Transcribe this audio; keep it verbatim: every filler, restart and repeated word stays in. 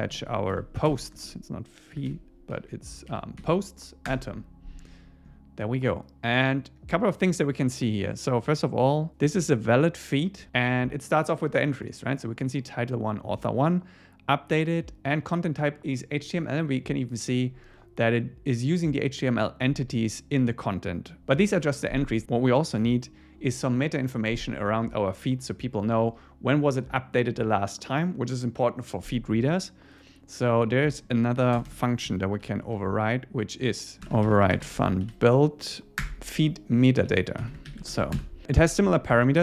fetch our posts. It's not feed, but it's um, posts atom. There we go. And a couple of things that we can see here. So first of all, this is a valid feed and it starts off with the entries, right? So we can see title one, author one, updated, and content type is H T M L. And we can even see that it is using the H T M L entities in the content. But these are just the entries. What we also need is some meta information around our feed so people know when was it updated the last time, which is important for feed readers. So there's another function that we can override, which is override fun build feed metadata. So it has similar parameters.